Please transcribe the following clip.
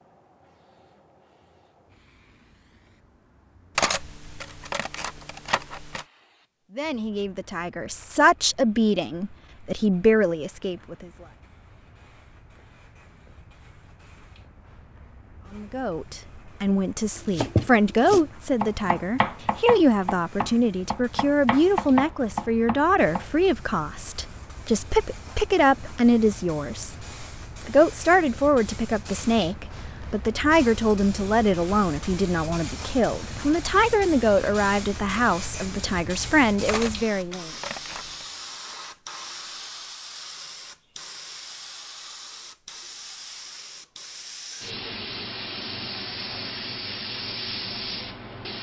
Then he gave the tiger such a beating that he barely escaped with his life. On the goat and went to sleep. "Friend goat," said the tiger, "here you have the opportunity to procure a beautiful necklace for your daughter, free of cost. Just pick it up and it is yours." The goat started forward to pick up the snake, but the tiger told him to let it alone if he did not want to be killed. When the tiger and the goat arrived at the house of the tiger's friend, it was very late.